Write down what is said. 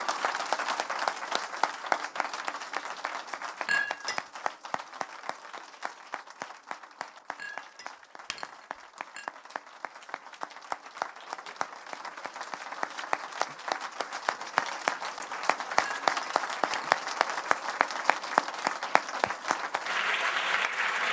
(no speech)